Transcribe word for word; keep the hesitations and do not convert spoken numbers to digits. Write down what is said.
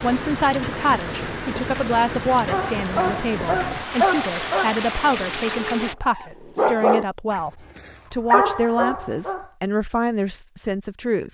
Once inside of the cottage, he took up a glass of water standing on the table, and to this added a powder taken from his pocket, stirring it up well. To watch their lapses, and refine their sense of truth.